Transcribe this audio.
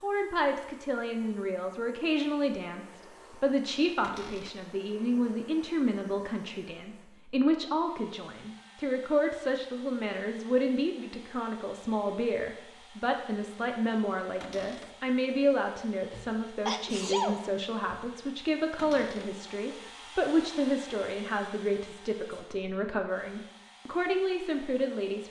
Hornpipes, cotillions, and reels were occasionally danced, but the chief occupation of the evening was the interminable country dance, in which all could join. To record such little matters would indeed be to chronicle small beer, but in a slight memoir like this, I may be allowed to note some of those changes in social habits which give a color to history, but which the historian has the greatest difficulty in recovering. Accordingly, some prudent ladies